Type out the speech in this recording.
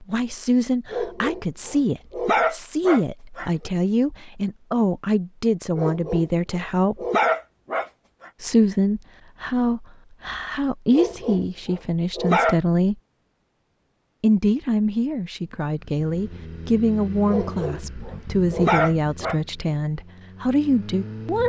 Why, Susan, I could see it, I tell you, and oh, I did so want to be there to help." "Susan, how is he?" she finished unsteadily. "Indeed I'm here," she cried gaily, giving a warm clasp to his eagerly outstretched hand. "How do you do?"